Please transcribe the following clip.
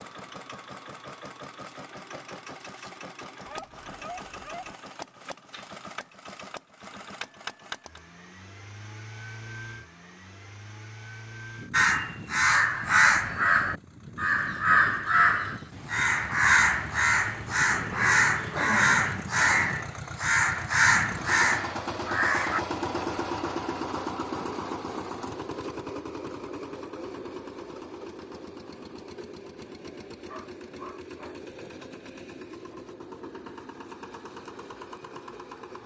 (no speech)